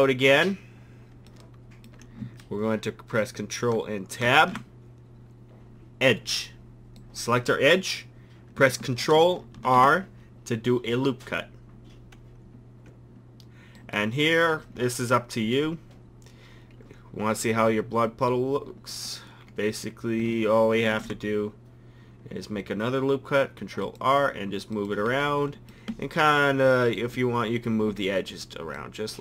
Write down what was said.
again. We're going to press Control and Tab. Edge. Select our edge. Press Control R to do a loop cut. And here, this is up to you. You want to see how your blood puddle looks? Basically, all we have to do is make another loop cut, Control R, and just move it around. And kind of, if you want, you can move the edges around just